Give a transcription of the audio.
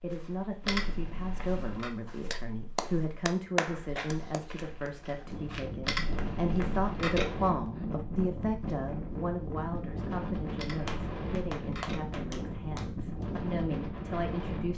"It is not a thing to be passed over," murmured the attorney, who had come to a decision as to the first step to be taken, and he thought with a qualm of the effect of one of Wilder's confidential notes getting into Captain Riggs's hands. "You know me till I introduce